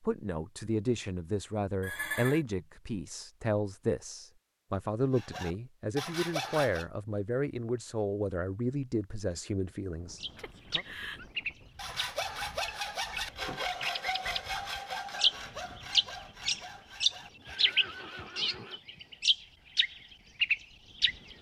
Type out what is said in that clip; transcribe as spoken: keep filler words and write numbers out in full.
footnote to the edition of this rather elegiac piece tells this: My father looked at me as if he would inquire of my very inward soul whether I really did possess human feelings.